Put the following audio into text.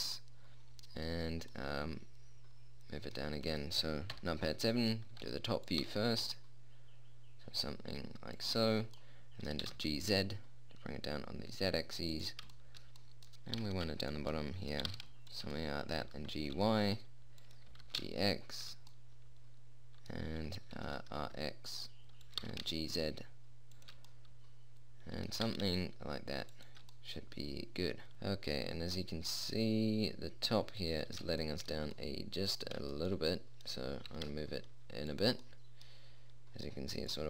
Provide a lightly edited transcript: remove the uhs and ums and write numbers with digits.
and move it down again. So numpad 7, do the top view first, so something like so, and then just GZ to bring it down on the Z axis, and we want it down the bottom here, something like that, and GY, GX, and RX, and GZ, and something like that should be good. Okay, and as you can see, the top here is letting us down just a little bit, so I'm going to move it in a bit. As you can see, it's sort